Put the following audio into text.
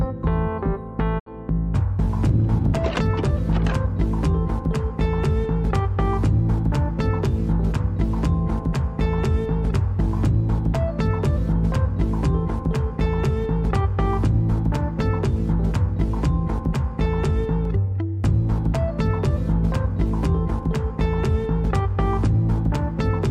(no speech)